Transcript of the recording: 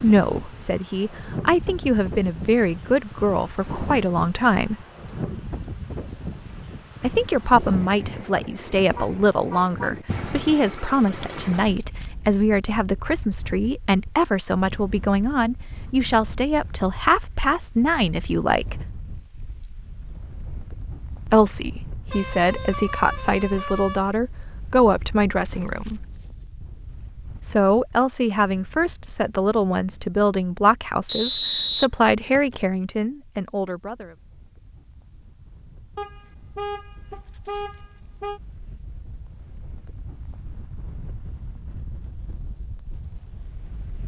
"No," said he, "I think you have been a very good girl for quite a long time. I think your papa might have let you stay up a little longer, but he has promised that to night, as we are to have the Christmas tree, and ever so much will be going on, you shall stay up till 9:30 if you like." "Elsie," he said, as he caught sight of his little daughter, "go up to my dressing room." So Elsie, having first set the little ones to building blockhouses, supplied Harry Carrington, an older brother of